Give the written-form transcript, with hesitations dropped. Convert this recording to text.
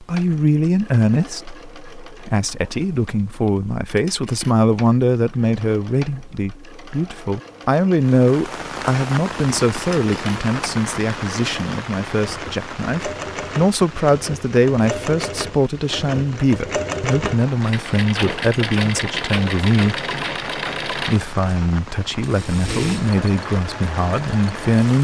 "Are you really in earnest?" asked Etty, looking full in my face with a smile of wonder that made her radiantly beautiful. I only know I have not been so thoroughly content since the acquisition of my first jackknife, nor so proud since the day when I first sported a shining beaver. I hope none of my friends would ever be on such terms with me. If I'm touchy like a nettle, may they grasp me hard and fear me